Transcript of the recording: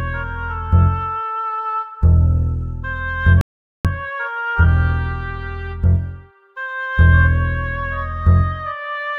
(no speech)